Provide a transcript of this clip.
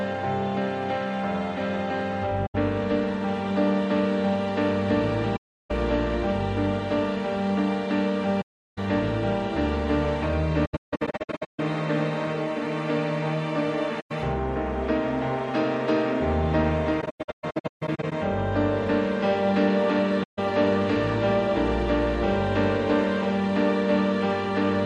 (no speech)